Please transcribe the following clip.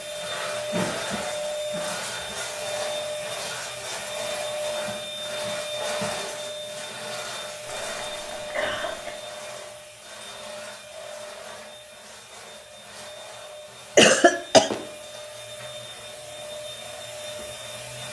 (no speech)